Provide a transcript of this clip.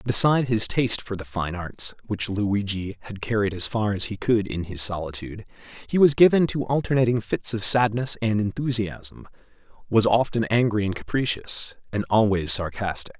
Beside his taste for the fine arts, which Luigi had carried as far as he could in his solitude, he was given to alternating fits of sadness and enthusiasm, was often angry and capricious, and always sarcastic.